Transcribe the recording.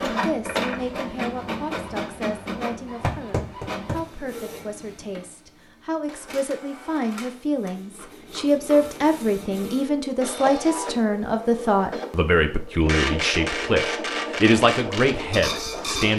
This will make compare what Klopstock says, writing of her. How perfect was her taste, how exquisitely fine her feelings. She observed everything, even to the slightest turn of the thought. A very peculiarly shaped cliff. It is like a great head, standing